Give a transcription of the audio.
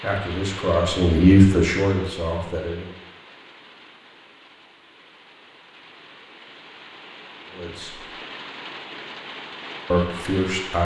After this crossing, the youth assured himself that it was fierce